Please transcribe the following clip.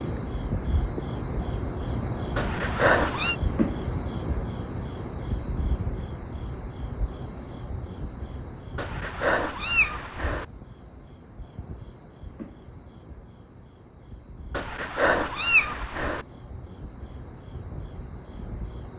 (no speech)